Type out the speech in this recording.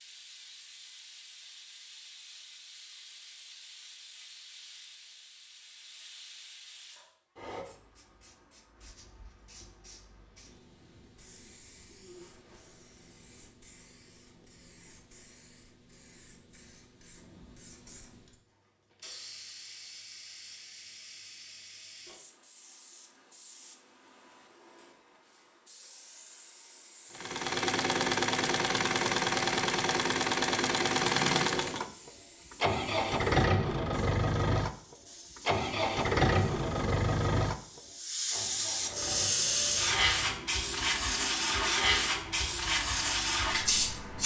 (no speech)